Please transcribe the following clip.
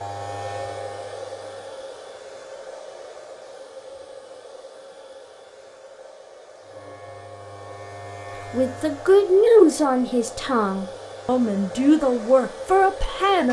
With the good news on his tongue, come and do the work for a pan